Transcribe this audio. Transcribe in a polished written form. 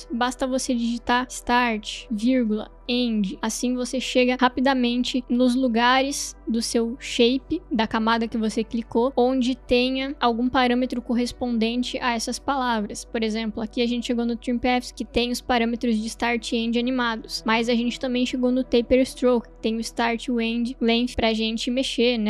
Basta você digitar start, vírgula, end. Assim você chega rapidamente nos lugares do seu shape, da camada que você clicou, onde tenha algum parâmetro correspondente a essas palavras. Por exemplo, aqui a gente chegou no Trim Paths, que tem os parâmetros de start e end animados, mas a gente também chegou no Taper Stroke, que tem o start e o end length pra gente mexer, né?